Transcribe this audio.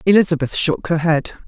Elizabeth shook her head.